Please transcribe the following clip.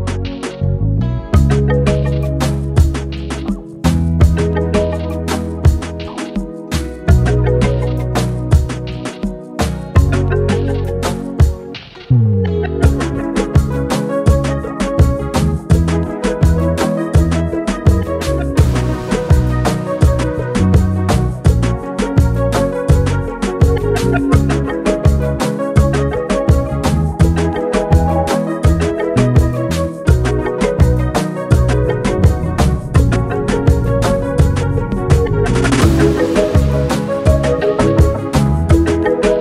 (no speech)